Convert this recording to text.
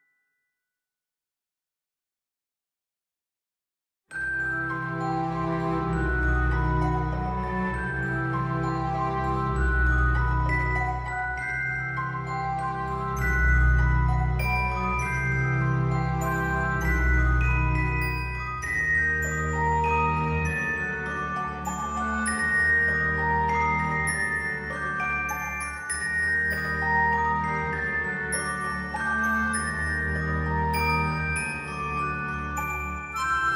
(no speech)